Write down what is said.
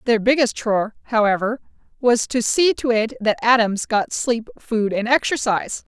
Their biggest chore, however, was to see to it that Adams got sleep, food, and exercise.